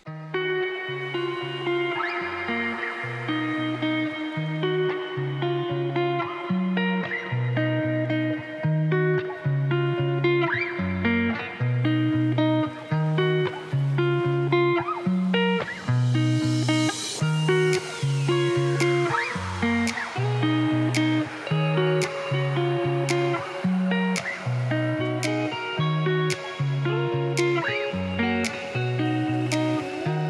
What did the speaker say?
(no speech)